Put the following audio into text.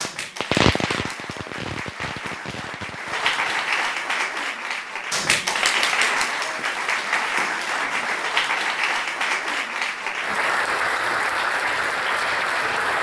(no speech)